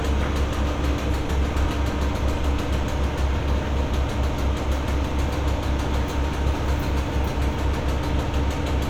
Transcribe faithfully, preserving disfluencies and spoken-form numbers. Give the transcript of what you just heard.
(no speech)